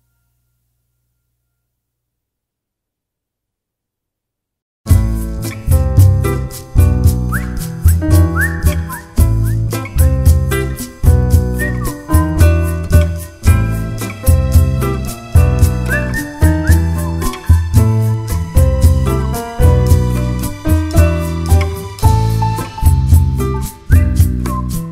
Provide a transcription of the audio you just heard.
(no speech)